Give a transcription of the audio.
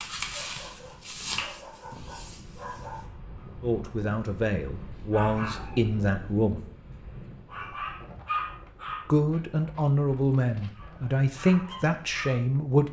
Thought without avail was in that room. Good and honourable men, and I think that shame would